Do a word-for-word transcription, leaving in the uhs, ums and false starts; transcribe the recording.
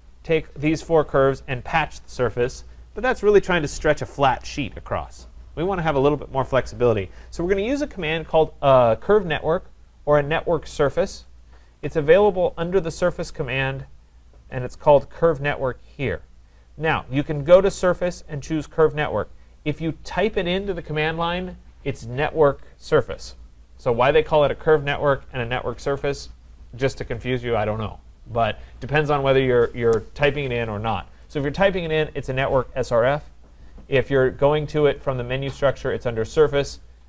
take these four curves and patch the surface, but that's really trying to stretch a flat sheet across. We want to have a little bit more flexibility. So we're going to use a command called a curve network or a network surface. It's available under the surface command, and it's called curve network here. Now, you can go to surface and choose curve network. If you type it into the command line, it's network surface. So why they call it a curve network and a network surface, just to confuse you, I don't know. But depends on whether you're, you're typing it in or not. So if you're typing it in, it's a network S R F. If you're going to it from the menu structure, it's under surface.